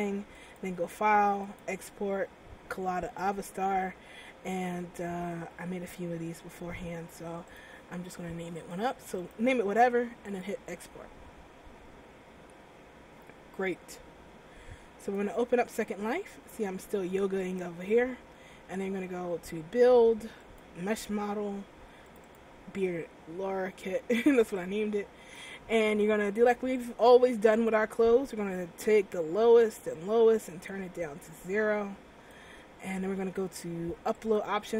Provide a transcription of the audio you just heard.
and then go File, Export, Collada Avastar, and I made a few of these beforehand, so I'm just going to name it one up. So name it whatever, and then hit Export. Great. So we're going to open up Second Life. See, I'm still yogaing over here. And then I'm going to go to Build, Mesh Model, Bearded Laura Kit. That's what I named it. And you're going to do like we've always done with our clothes. We're going to take the lowest and turn it down to 0. And then we're going to go to Upload Options.